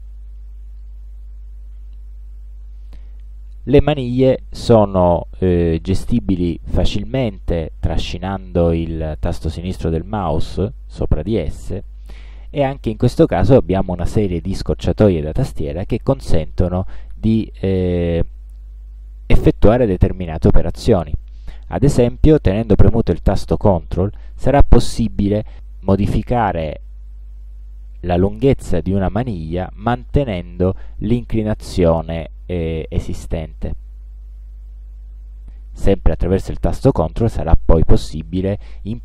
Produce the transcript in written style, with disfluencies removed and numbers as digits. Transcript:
Le maniglie sono gestibili facilmente trascinando il tasto sinistro del mouse sopra di esse, e anche in questo caso abbiamo una serie di scorciatoie da tastiera che consentono di effettuare determinate operazioni. Ad esempio, tenendo premuto il tasto CTRL sarà possibile modificare la lunghezza di una maniglia mantenendo l'inclinazione esistente. Sempre attraverso il tasto CTRL sarà poi possibile